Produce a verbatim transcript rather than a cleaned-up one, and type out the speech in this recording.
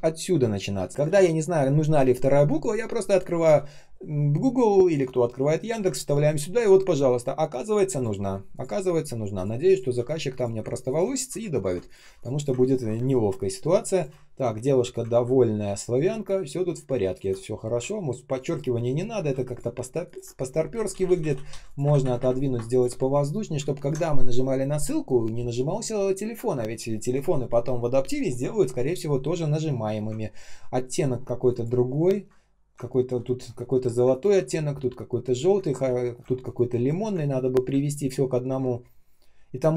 отсюда начинаться. Когда я не знаю, нужна ли вторая буква, я просто открываю Google или кто открывает Яндекс, вставляем сюда и вот, пожалуйста, оказывается нужна. Оказывается нужна. Надеюсь, что заказчик там не простоволосится и добавит, потому что будет неловкая ситуация. Так, девушка довольная, славянка, все тут в порядке, это все хорошо, подчеркивания не надо, это как-то по-старперски выглядит. Можно отодвинуть, сделать повоздушнее, чтобы когда мы нажимали на ссылку, не нажимался телефон, а ведь телефоны потом в адаптиве сделают, скорее всего, тоже нажимаемыми. Оттенок какой-то другой. Какой-то тут какой-то золотой оттенок, тут какой-то желтый, тут какой-то лимонный, надо бы привести все к одному. И там